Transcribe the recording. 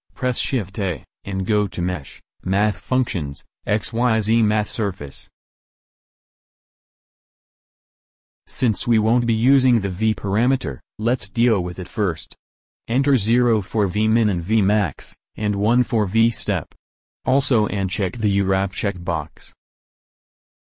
Press Shift-A, and go to Mesh, Math Functions, XYZ Math Surface. Since we won't be using the V parameter, let's deal with it first. Enter 0 for Vmin and Vmax, and 1 for V-step. Also uncheck the UWRAP checkbox.